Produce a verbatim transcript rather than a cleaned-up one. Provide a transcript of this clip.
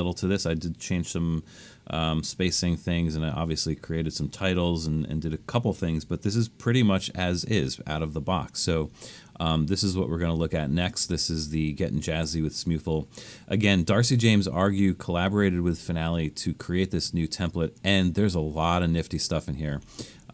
little to this. I did change some um, spacing things, and I obviously created some titles and, and did a couple things, but this is pretty much as is out of the box. So um, this is what we're going to look at next. This is the Getting Jazzy with Smuful. Again, Darcy James Argue collaborated with Finale to create this new template, and there's a lot of nifty stuff in here.